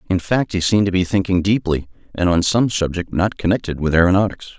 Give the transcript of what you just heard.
In fact, he seemed to be thinking deeply and on some subject not connected with aeronautics.